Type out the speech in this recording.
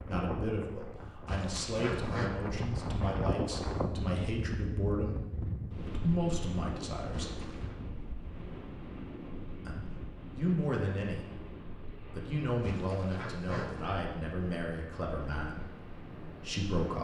not a bit of will. I'm a slave to my emotions, to my likes, to my hatred of boredom, to most of my desires. You more than any, but you know me well enough to know that I'd never marry a clever man. She broke off.